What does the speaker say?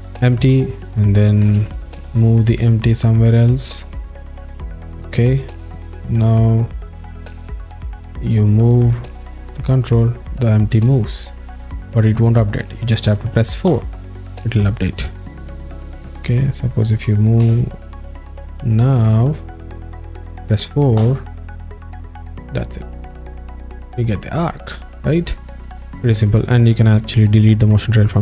empty, and then move the empty somewhere else. Okay, now you move the control, the empty moves, but it won't update. You just have to press 4, it will update. Okay, suppose if you move now, press 4, that's it, you get the arc, right? Pretty simple. And you can actually delete the motion trail from